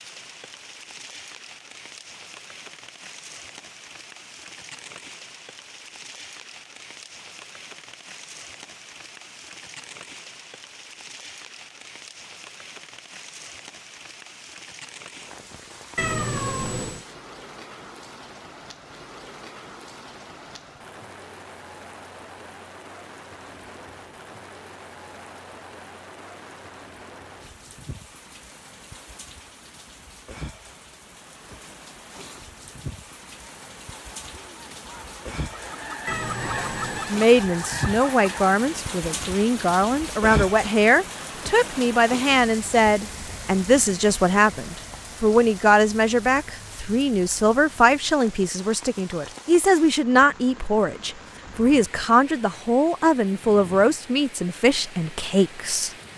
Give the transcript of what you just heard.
Maiden in snow-white garments with a green garland around her wet hair took me by the hand and said, and this is just what happened. For when he got his measure back, 3 new silver 5-shilling pieces were sticking to it. He says we should not eat porridge, for he has conjured the whole oven full of roast meats and fish and cakes.